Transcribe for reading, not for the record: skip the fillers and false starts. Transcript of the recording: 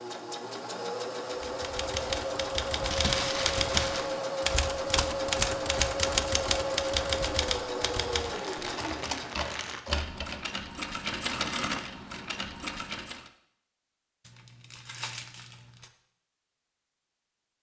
(no speech)